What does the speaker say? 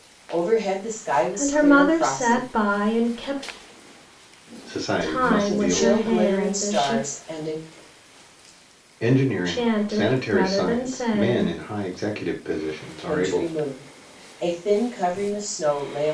Overhead, the sky was and her mother sat by and kept time with her hands stars ending. Engineering, sanitary science, men in high executive positions are able. A thin covering of snow lay